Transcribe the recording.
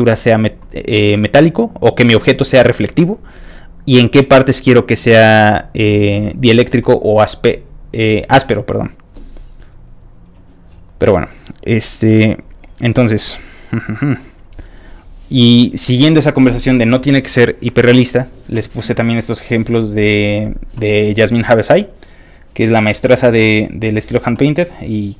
sea metálico o que mi objeto sea reflectivo, y en qué partes quiero que sea dieléctrico o áspero, perdón. Pero bueno, entonces, y siguiendo esa conversación de no tiene que ser hiperrealista, les puse también estos ejemplos de Jasmine Havesay, que es la maestrasa del estilo hand painted y